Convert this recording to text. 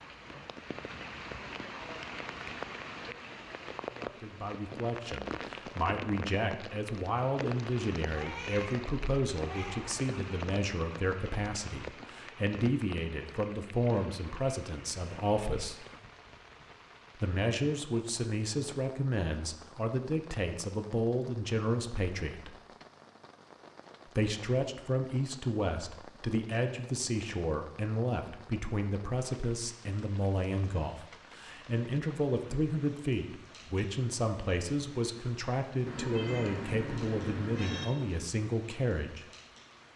By reflection, might reject as wild and visionary every proposal which exceeded the measure of their capacity and deviated from the forms and precedents of office. The measures which Synesius recommends are the dictates of a bold and generous patriot. They stretched from east to west to the edge of the seashore and left between the precipice and the Malayan Gulf an interval of 300 feet, which in some places was contracted to a road capable of admitting only a single carriage.